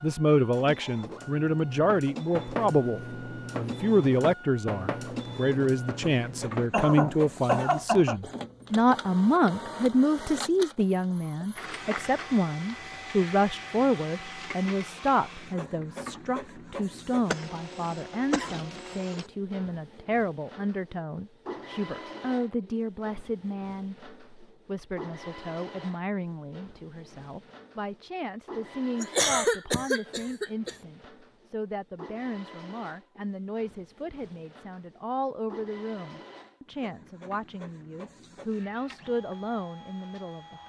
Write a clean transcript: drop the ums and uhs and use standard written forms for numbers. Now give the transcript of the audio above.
This mode of election rendered a majority more probable. The fewer the electors are, the greater is the chance of their coming to a final decision. Not a monk had moved to seize the young man, except one, who rushed forward and was stopped as though struck to stone by Father Anselm, saying to him in a terrible undertone, "Hubert." "Oh, the dear blessed man," whispered Mistletoe admiringly to herself. By chance the singing stopped upon the same instant, so that the Baron's remark and the noise his foot had made sounded all over the room. Chance of watching the youth, who now stood alone in the middle of the